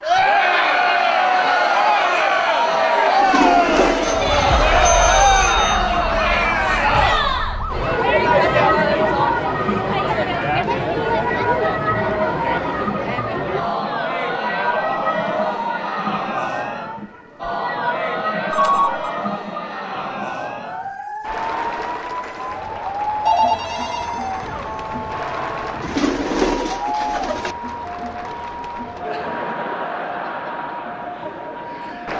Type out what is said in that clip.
(no speech)